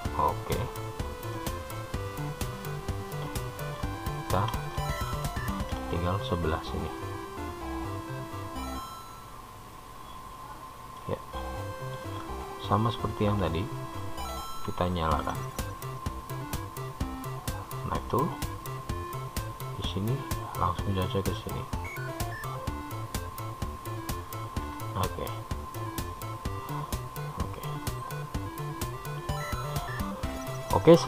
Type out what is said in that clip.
Oke. Kita tinggal sebelah sini. Ya. Sama seperti yang tadi, kita nyalakan. Nah, itu di sini langsung saja ke sini. Oke. Oke.